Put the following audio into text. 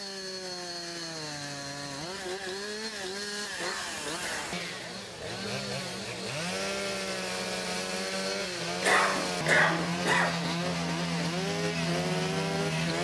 (no speech)